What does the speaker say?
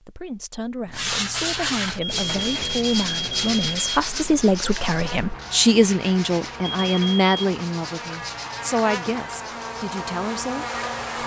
The prince turned around and saw behind him a very tall man running as fast as his legs would carry him. She is an angel, and I am madly in love with her. So I guessed. Did you tell her so?